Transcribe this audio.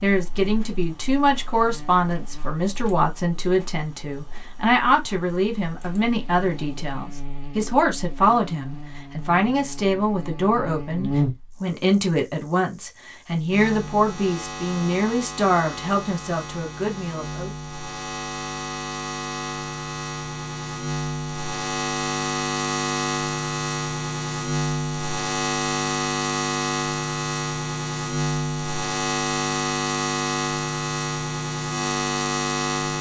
There is getting to be too much correspondence for Mr. Watson to attend to, and I ought to relieve him of many other details. His horse had followed him, and finding a stable with the door open, went into it at once, and here the poor beast, being nearly starved, helped himself to a good meal of oats.